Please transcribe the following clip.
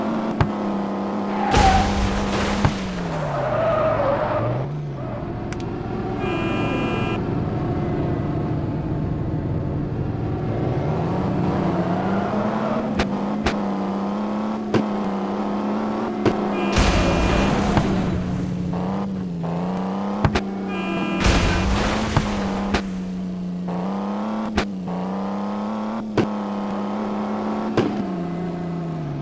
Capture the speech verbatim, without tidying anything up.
(no speech)